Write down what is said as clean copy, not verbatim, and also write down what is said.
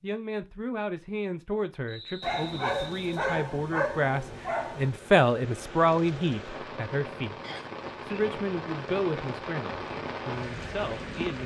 The young man threw out his hands towards her, tripped over the 3-inch-high border of grass, and fell in a sprawling heap at her feet. Mr. Richmond would go with Miss Grant. For himself, he had